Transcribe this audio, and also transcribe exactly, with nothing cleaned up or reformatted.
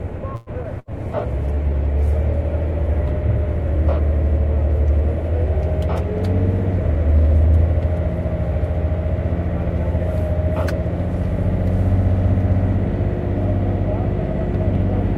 (no speech)